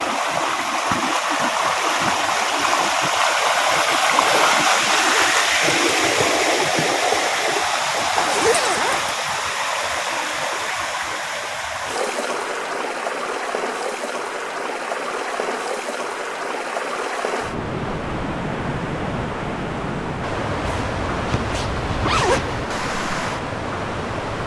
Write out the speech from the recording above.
(no speech)